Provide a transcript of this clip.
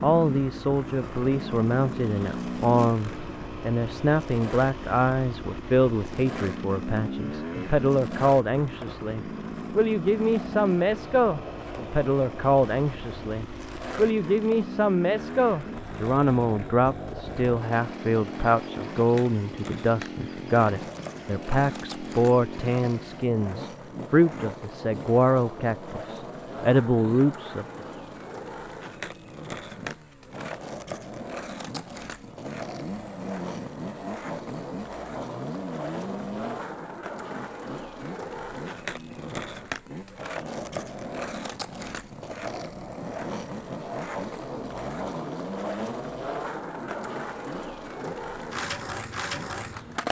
All these soldier police were mounted and armed, and their snapping black eyes were filled with hatred for Apaches. The peddler called anxiously, "Will you give me some mescal?" The peddler called anxiously, "Will you give me some mescal?" Geronimo dropped the still half-filled pouch of gold into the dust and forgot it. Their packs bore tanned skins, fruit of the saguaro cactus, edible roots of the